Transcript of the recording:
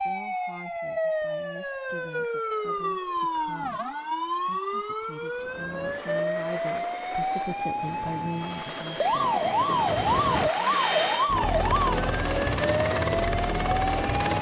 still haunted by misgivings of trouble to come, and hesitated to promote her new rival precipitately by ruining the household.